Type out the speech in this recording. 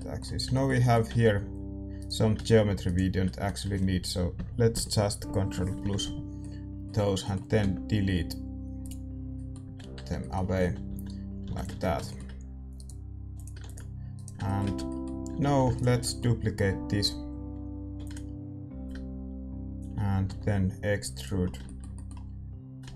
axis. Now we have here some geometry we don't actually need, so let's just Ctrl plus those and then delete them away like that. And now let's duplicate this and then extrude